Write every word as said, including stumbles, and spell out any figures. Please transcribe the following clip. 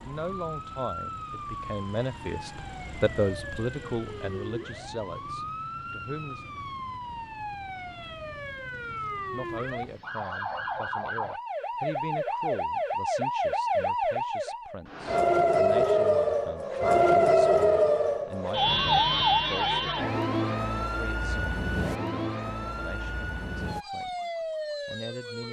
In no long time it became manifest that those political and religious zealots, to whom this not only a crime but an error, had he been a cruel, licentious and rapacious prince, the nation might come to despair and might become false, prince, the nation was unclean, and added many